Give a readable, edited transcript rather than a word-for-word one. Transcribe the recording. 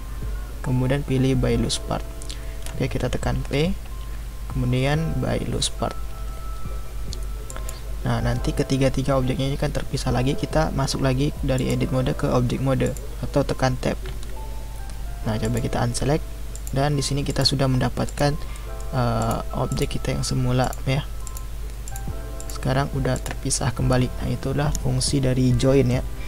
kemudian pilih by loose part. Oke, kita tekan P, kemudian by loose part. Nah, nanti ketiga-tiga objeknya ini kan terpisah lagi, kita masuk lagi dari edit mode ke object mode atau tekan tab. Nah, coba kita unselect, dan di sini kita sudah mendapatkan objek kita yang semula ya. Sekarang udah terpisah kembali. Nah, itulah fungsi dari join ya.